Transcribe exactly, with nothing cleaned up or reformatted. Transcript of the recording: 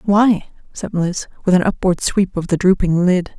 "Why?" said Liz, with an upward sweep of the drooping lid.